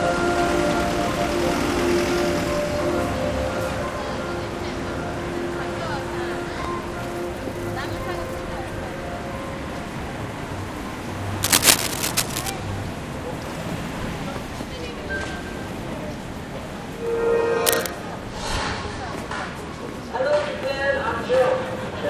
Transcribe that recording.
(no speech)